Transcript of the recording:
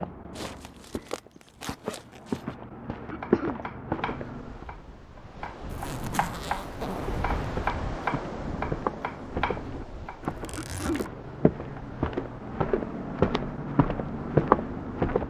(no speech)